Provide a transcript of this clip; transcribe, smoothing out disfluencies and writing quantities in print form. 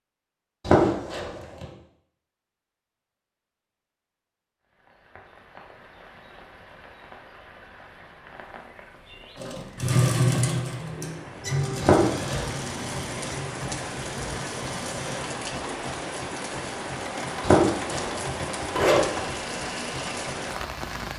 (no speech)